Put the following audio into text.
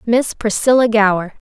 Miss Priscilla Gower.